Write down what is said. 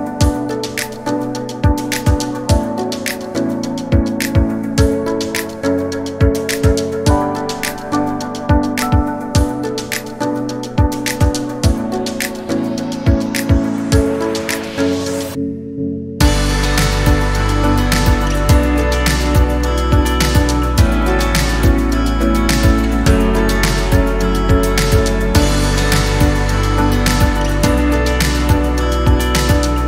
(no speech)